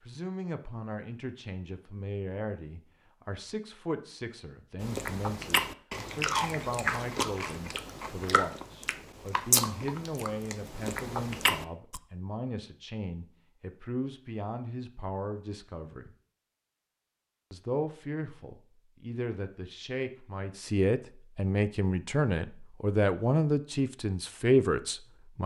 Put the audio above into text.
Presuming upon our interchange of familiarity, our 6'6" then commences searching about my clothing for the watch, but being hidden away in a pantaloon fob and minus a chain, it proves beyond his power of discovery. As though fearful either that the sheikh might see it and make him return it, or that one of the chieftain's favorites